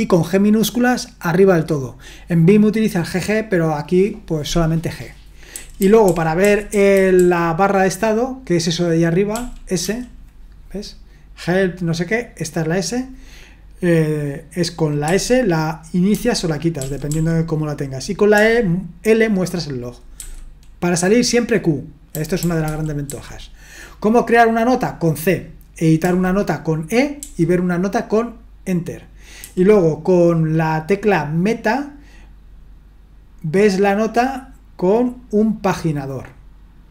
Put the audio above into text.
y con G minúsculas arriba del todo. En BIM utilizan GG, pero aquí pues solamente G. Y luego para ver la barra de estado, que es eso de ahí arriba, S, ¿ves? Help, no sé qué, esta es la S. Es con la S, la inicias o la quitas, dependiendo de cómo la tengas. Y con la L muestras el log. Para salir siempre Q. Esto es una de las grandes ventajas. ¿Cómo crear una nota? Con C. Editar una nota con E y ver una nota con Enter. Y luego con la tecla Meta ves la nota con un paginador.